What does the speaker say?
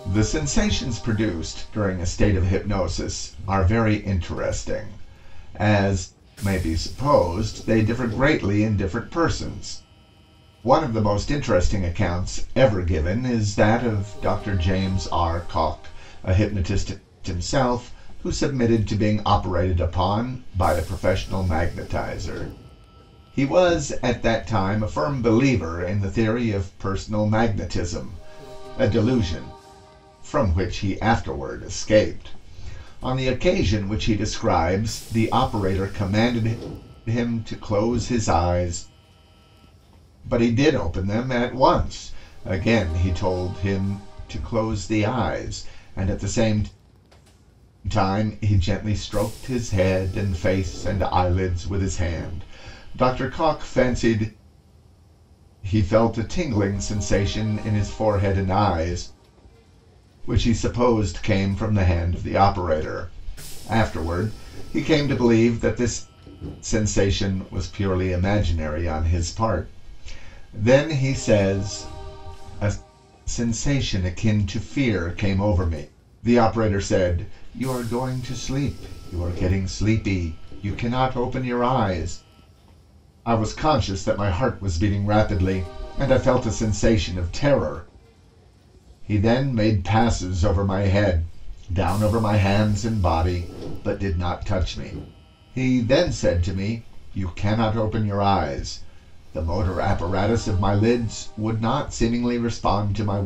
The sensations produced during a state of hypnosis are very interesting. As may be supposed, they differ greatly in different persons. One of the most interesting accounts ever given is that of Dr. James R. Koch, a hypnotist himself, who submitted to being operated upon by a professional magnetizer. He was, at that time, a firm believer in the theory of personal magnetism, a delusion from which he afterward escaped. On the occasion which he describes, the operator commanded him to close his eyes, but he did open them at once. Again he told him to close the eyes, and at the same time he gently stroked his head and face and eyelids with his hand. Dr. Koch fancied he felt a tingling sensation in his forehead and eyes, which he supposed came from the hand of the operator. Afterward, he came to believe that this sensation was purely imaginary on his part. Then he says, "A sensation akin to fear came over me. The operator said, 'You are going to sleep. You are getting sleepy. You cannot open your eyes.' I was conscious that my heart was beating rapidly, and I felt a sensation of terror. He then made passes over my head, down over my hands and body, but did not touch me. He then said to me, 'You cannot open your eyes.' The motor apparatus of my lids would not seemingly respond to my